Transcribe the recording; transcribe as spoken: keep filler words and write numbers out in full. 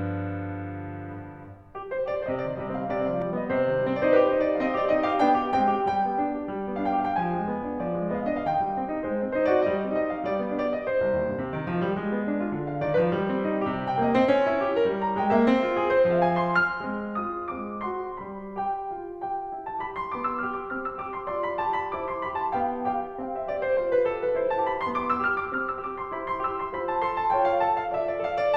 (no speech)